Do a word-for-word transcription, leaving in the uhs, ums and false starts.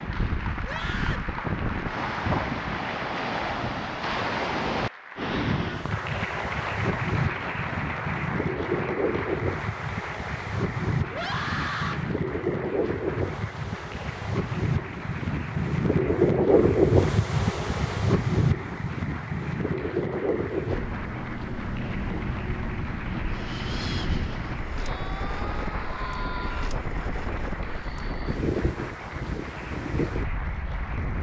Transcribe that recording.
(no speech)